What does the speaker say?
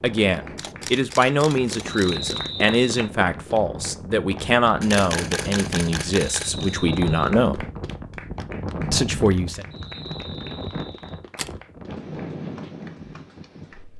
Again, it is by no means a truism, and is in fact false, that we cannot know that anything exists which we do not know. Message for you,